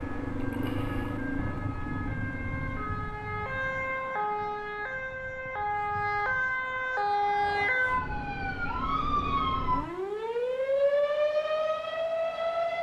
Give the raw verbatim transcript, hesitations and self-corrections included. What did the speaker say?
(no speech)